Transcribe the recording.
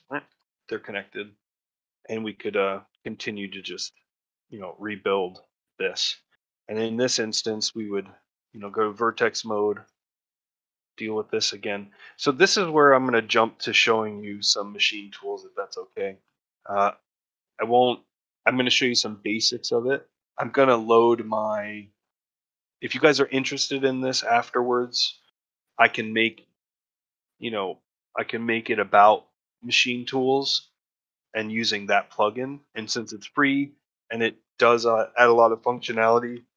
they're connected, and we could continue to just rebuild this. And in this instance, we would go vertex mode, deal with this again. So this is where I'm going to jump to showing you some machine tools, if that's okay. I'm going to show you some basics of it. I'm going to load my, if you guys are interested in this afterwards, I can make, I can make it about machine tools and using that plugin. And since it's free and it does add a lot of functionality,